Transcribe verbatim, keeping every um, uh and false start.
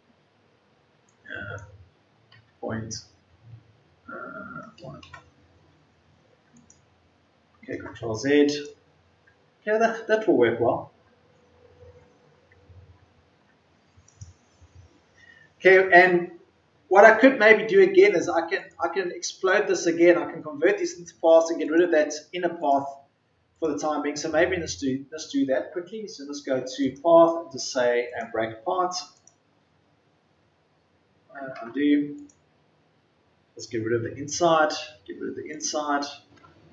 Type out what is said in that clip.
uh, zero point one. Okay, Control Z. Yeah, that, that will work well. Okay, and what I could maybe do again is I can I can explode this again. I can convert these into paths and get rid of that inner path for the time being. So maybe let's do let's do that quickly. So let's go to path and just say and break apart. Uh, undo. Let's get rid of the inside. Get rid of the inside.